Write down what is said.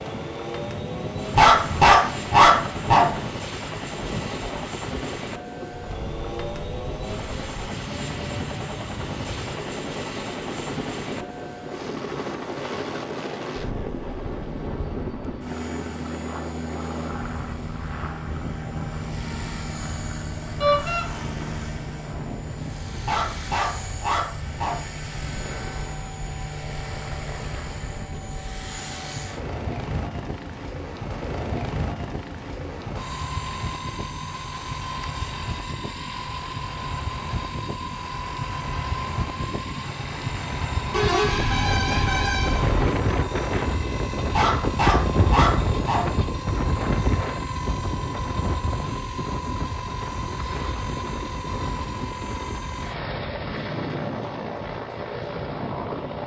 (no speech)